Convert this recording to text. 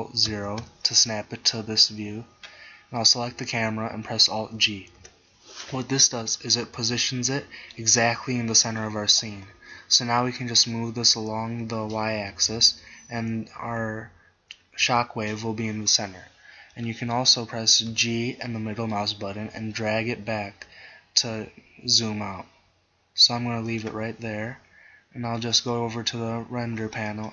0 to snap it to this view, and I'll select the camera and press Alt G. What this does is it positions it exactly in the center of our scene. So now we can just move this along the y-axis and our shockwave will be in the center. And you can also press G and the middle mouse button and drag it back to zoom out. So I'm going to leave it right there, and I'll just go over to the render panel